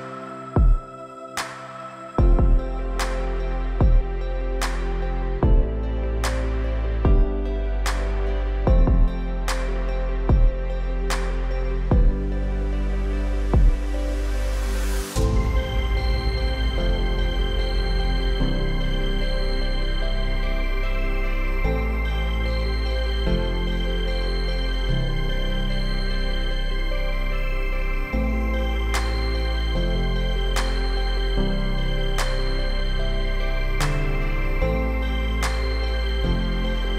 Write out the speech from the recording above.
(no speech)